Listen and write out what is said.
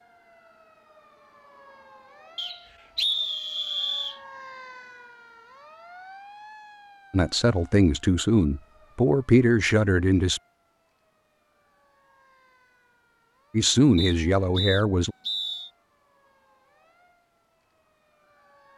Not settle things too soon. Poor Peter shuddered in despair. Soon his yellow hair was